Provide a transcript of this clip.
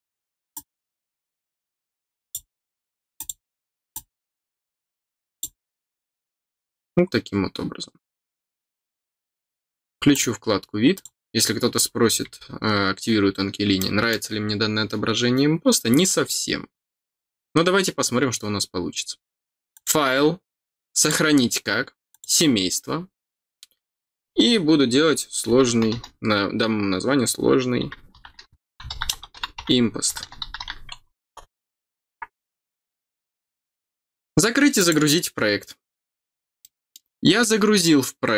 Вот таким вот образом. Включу вкладку «Вид». Если кто-то спросит, активирую тонкие линии, нравится ли мне данное отображение импоста, не совсем. Но давайте посмотрим, что у нас получится. Файл, сохранить как, семейство. И буду делать сложный, дам название сложный импост. Закрыть и загрузить проект. Я загрузил в проект.